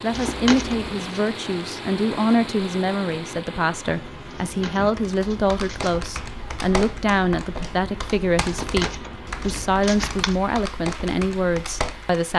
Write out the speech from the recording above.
"Let us imitate his virtues and do honour to his memory," said the pastor, as he held his little daughter close and looked down at the pathetic figure at his feet, whose silence was more eloquent than any words. By the